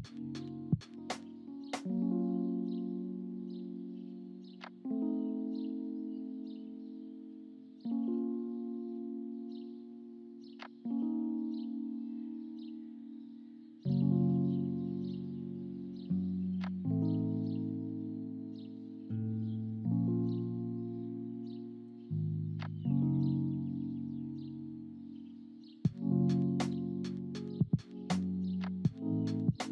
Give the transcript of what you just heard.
(no speech)